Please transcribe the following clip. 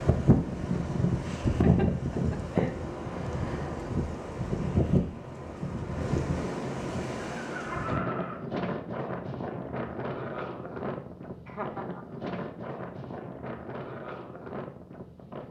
(no speech)